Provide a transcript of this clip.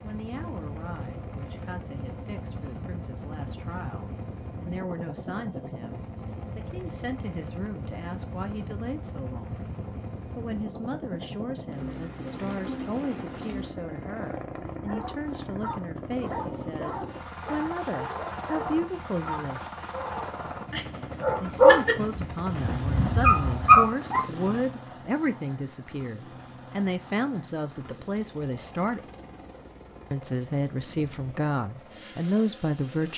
When the hour arrived which Kostiei had fixed for the prince's last trial, and there were no signs of him, the king sent to his room to ask why he delayed so long. But when his mother assures him that the stars always appear so to her, and he turns to look in her face, he says, "Why, mother, how beautiful you look!" They seemed close upon them when suddenly horse, wood, everything disappeared, and they found themselves at the place where they started. They had received from God, and those by the virtue